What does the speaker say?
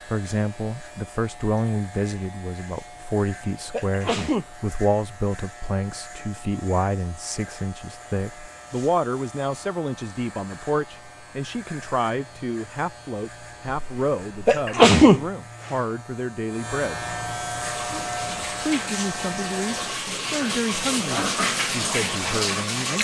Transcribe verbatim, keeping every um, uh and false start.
For example, the first dwelling we visited was about forty feet square, with walls built of planks two feet wide and six inches thick. The water was now several inches deep on the porch, and she contrived to half float, half row the tub into the room, hard for their daily bread. "Please give me something to eat. I'm very hungry," she said to her one evening.